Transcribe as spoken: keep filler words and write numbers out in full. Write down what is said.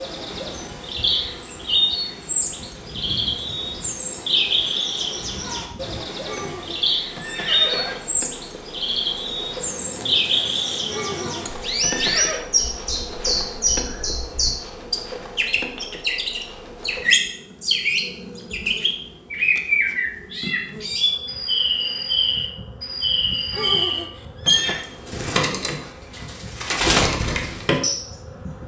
(no speech)